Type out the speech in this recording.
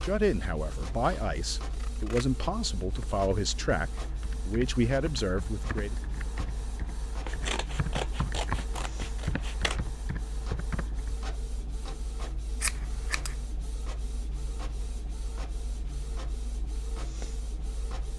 Shut in, however, by ice, it was impossible to follow his track, which we had observed with great...